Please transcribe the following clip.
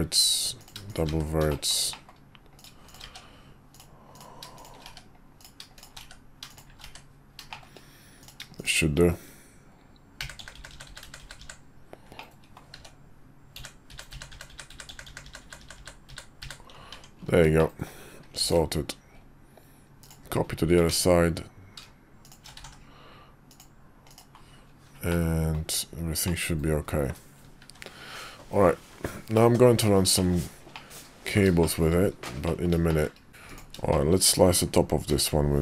It's double verts. Should do. There you go. Sorted. Copy to the other side. And everything should be okay. Alright. Now I'm going to run some cables with it, but in a minute. Alright, let's slice the top of this one with